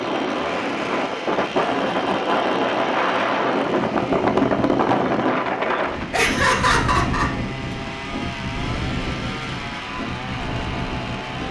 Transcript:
(no speech)